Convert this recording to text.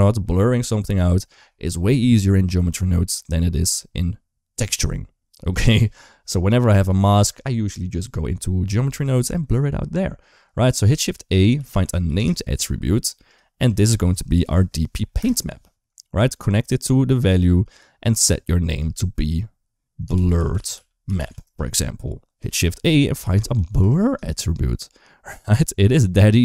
blurring something out is way easier in Geometry Nodes than it is in texturing. Okay, so whenever I have a mask, I usually just go into Geometry Nodes and blur it out there, right? So hit Shift A, find a named attribute, and this is going to be our DP paint map, right? Connect it to the value and set your name to be blurred map, for example. Hit Shift A and find a blur attribute, right? It is that easy.